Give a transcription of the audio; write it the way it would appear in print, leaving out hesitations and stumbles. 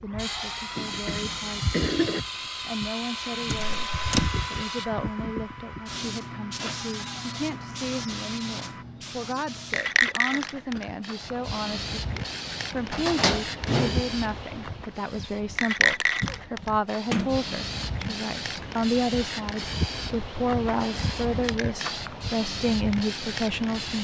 The nurse looked at her very hard, and no one said a word, but Isabel only looked at what she had come to see. "You can't deceive me any more. For God's sake, be honest with a man who's so honest with you." From Pansy she heard nothing, but that was very simple. Her father had told her to write. On the other side, with poor Ralph's further risk resting in his professional team,